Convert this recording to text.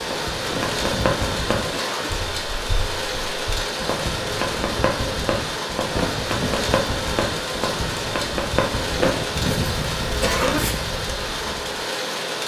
(no speech)